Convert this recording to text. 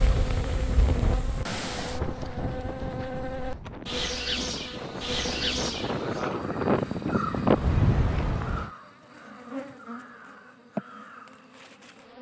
(no speech)